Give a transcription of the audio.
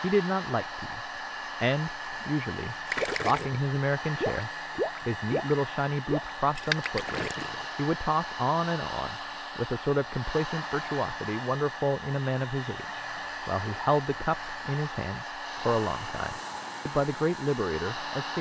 He did not like tea, and, usually, rocking his American chair, his neat little shiny boots crossed on the footrest, he would talk on and on, with a sort of complacent virtuosity wonderful in a man of his age, while he held the cup in his hands for a long time. By the great Liberator, as